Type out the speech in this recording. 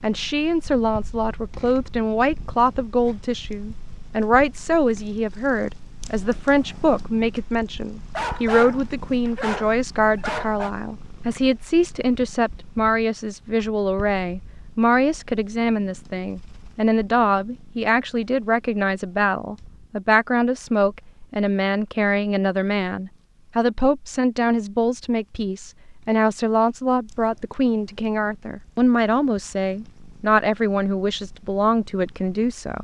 And she and Sir Launcelot were clothed in white cloth of gold tissue, and right so as ye have heard, as the French book maketh mention, he rode with the queen from Joyous Gard to Carlisle. As he had ceased to intercept Marius's visual array, Marius could examine this thing, and in the daub he actually did recognize a battle, a background of smoke, and a man carrying another man. How the Pope sent down his bulls to make peace, and how Sir Launcelot brought the queen to King Arthur. One might almost say, not everyone who wishes to belong to it can do so.